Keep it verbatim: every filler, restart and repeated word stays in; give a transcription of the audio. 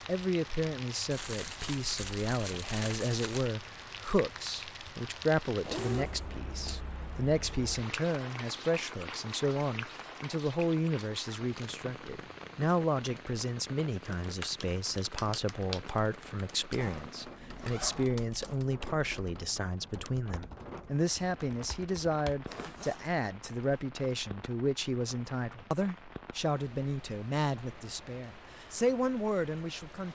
Every apparently separate piece of reality has, as it were, hooks which grapple it to the next piece. The next piece, in turn, has fresh hooks, and so on, until the whole universe is reconstructed. Now logic presents many kinds of space as possible apart from experience, and experience only partially decides between them. And this happiness he desired to add to the reputation to which he was entitled. "Father," shouted Benito, mad with despair, "say one word, and we shall con